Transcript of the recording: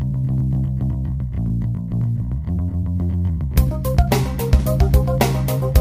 (no speech)